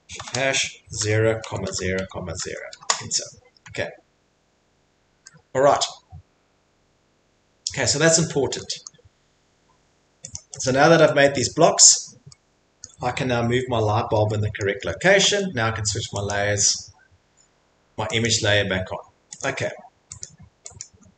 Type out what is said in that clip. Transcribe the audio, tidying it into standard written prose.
hash 0, 0, 0, enter. Okay. All right. Okay, so that's important. So now that I've made these blocks, I can now move my light bulb in the correct location. Now I can switch my layers, my image layer back on. Okay.